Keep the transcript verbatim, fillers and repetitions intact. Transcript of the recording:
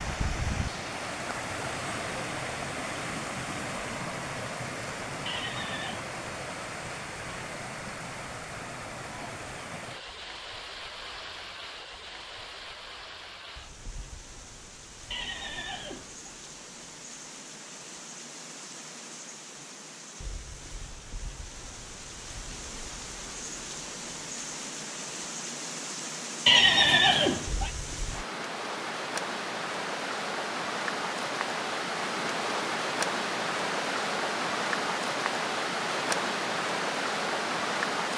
(no speech)